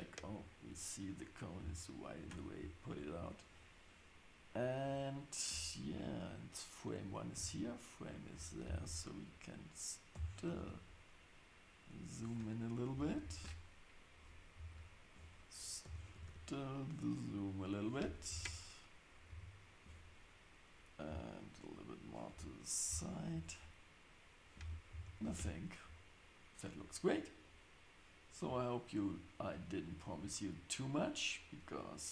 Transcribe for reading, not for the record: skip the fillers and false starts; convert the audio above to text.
like, oh, we see the cone is wide in the way, put it out. And yeah, and frame 1 is here, frame is there, so we can still zoom in a little bit. Still zoom a little bit. And a little bit more to the side. And I think that looks great. So I hope I didn't promise you too much, because